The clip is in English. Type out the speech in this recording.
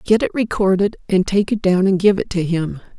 Get it recorded and take it down and give it to him.